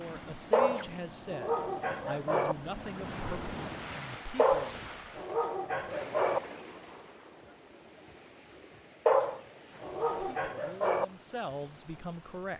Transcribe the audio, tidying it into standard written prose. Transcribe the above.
For a sage has said, I will do nothing of purpose, and the people... themselves become correct.